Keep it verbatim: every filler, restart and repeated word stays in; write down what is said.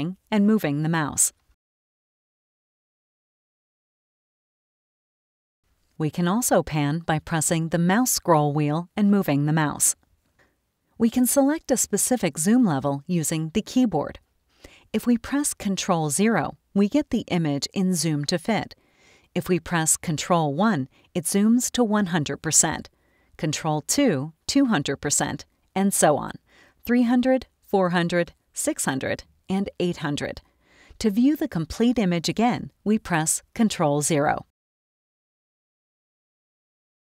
and moving the mouse. We can also pan by pressing the mouse scroll wheel and moving the mouse. We can select a specific zoom level using the keyboard. If we press control zero, we get the image in zoom to fit. If we press control one, it zooms to one hundred percent, control two, two hundred percent, and so on, three hundred, four hundred, six hundred, and eight hundred. To view the complete image again, we press control zero.